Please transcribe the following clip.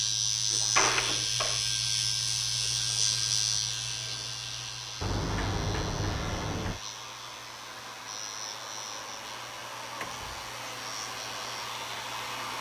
(no speech)